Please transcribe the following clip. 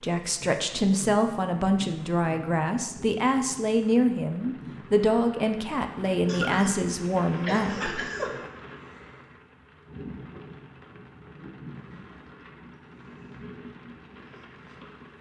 Jack stretched himself on a bunch of dry grass. The ass lay near him. The dog and cat lay in the ass's warm lap.